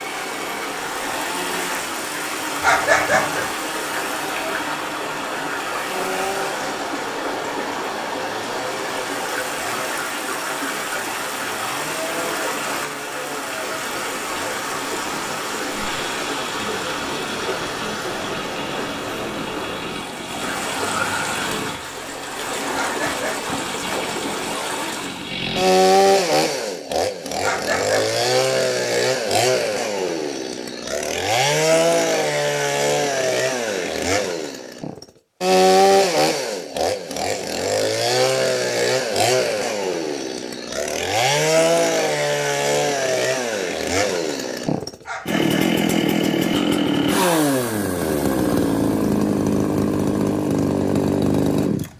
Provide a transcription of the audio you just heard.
(no speech)